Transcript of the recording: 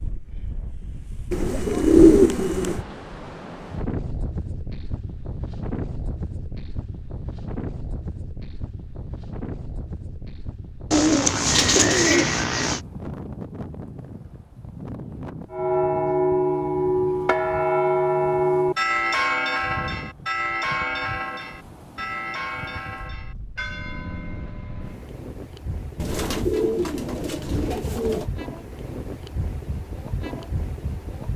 (no speech)